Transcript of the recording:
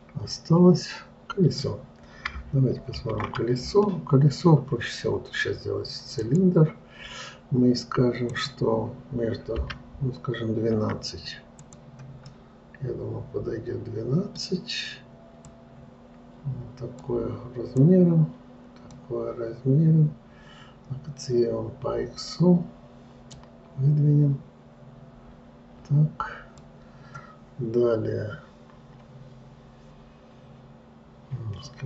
осталось колесо. Давайте посмотрим колесо. Колесо проще всего вот сейчас сделать цилиндр. Мы скажем, что между, ну, скажем, 12. Я думаю, подойдет 12. Вот такое размером. Такое размером. Акцентируем по X. Выдвинем. Так. Далее.